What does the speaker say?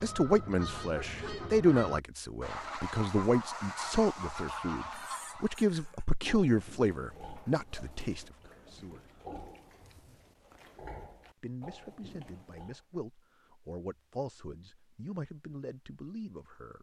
As to white men's flesh, they do not like it so well, because the whites eat salt with their food, which gives a peculiar flavor, not to the taste of connoisseurs. Been misrepresented by Miss Gwilt, or what falsehoods you might have been led to believe of her.